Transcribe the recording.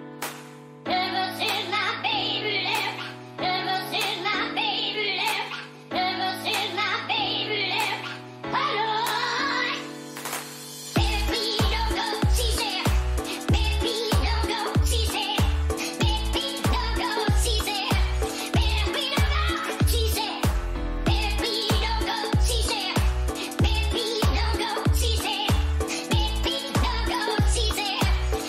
(no speech)